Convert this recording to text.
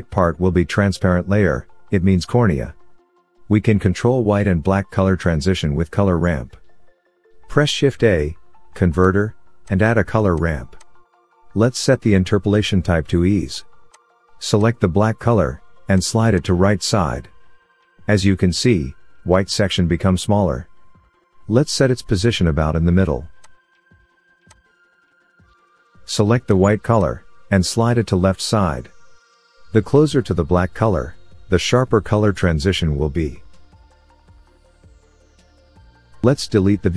part will be transparent layer, it means cornea. We can control white and black color transition with color ramp. Press Shift A, converter, and add a color ramp. Let's set the interpolation type to ease. Select the black color, and slide it to right side. As you can see, white section becomes smaller. Let's set its position about in the middle. Select the white color, and slide it to left side. The closer to the black color, the sharper color transition will be. Let's delete the